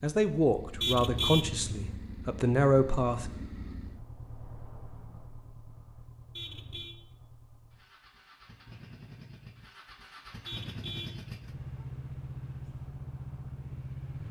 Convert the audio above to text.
As they walked rather consciously up the narrow path,